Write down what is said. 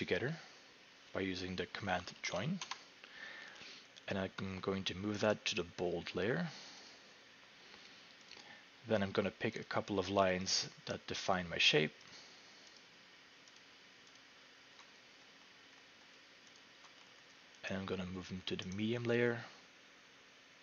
together by using the command join. And I'm going to move that to the bold layer. Then I'm going to pick a couple of lines that define my shape. And I'm going to move them to the medium layer.